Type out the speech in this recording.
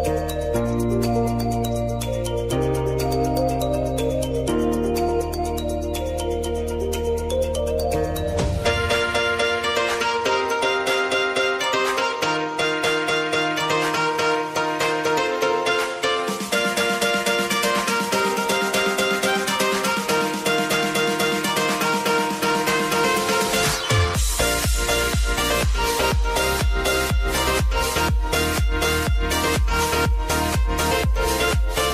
(no speech)